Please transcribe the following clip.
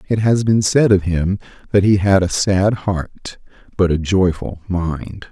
It has been said of him that he had a sad heart, but a joyful mind.